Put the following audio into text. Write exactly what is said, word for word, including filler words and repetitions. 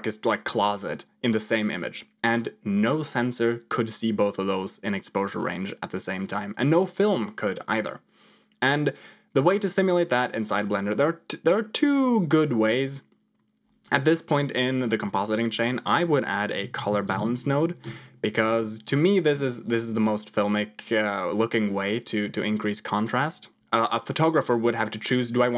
darkest like closet in the same image, and no sensor could see both of those in exposure range at the same time, and no film could either. And the way to simulate that inside Blender, there are, t there are two good ways. At this point in the compositing chain, I would add a color balance node, because to me this is this is the most filmic uh, looking way to, to increase contrast. Uh, a photographer would have to choose, do I want